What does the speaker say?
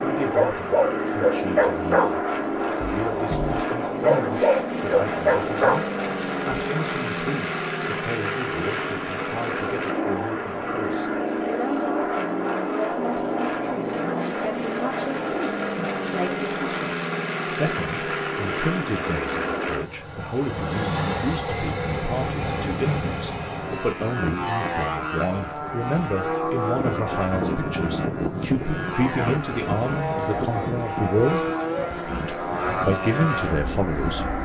pretty dark fleshy to the eye. Do you have this crystal orange that I can represent? Ask anything you please to pay a visit if you can try to get it for you in curse. Second, in the primitive days of the Church, the Holy Communion used to be imparted to infants, but only in the form of wine. Remember, in one of Raphael's pictures, Cupid creeping into the armor of the conqueror of the world? By giving to their followers